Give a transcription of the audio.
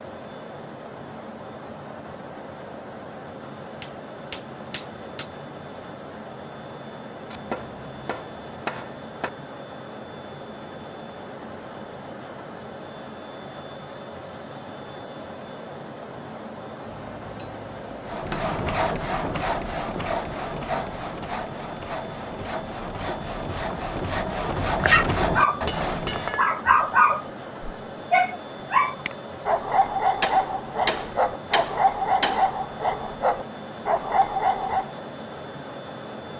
(no speech)